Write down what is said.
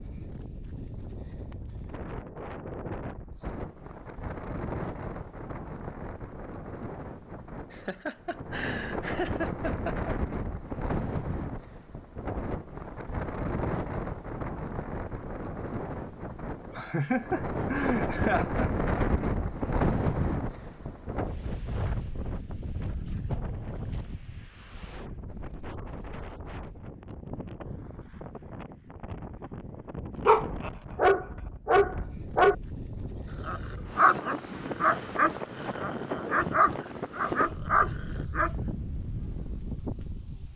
(no speech)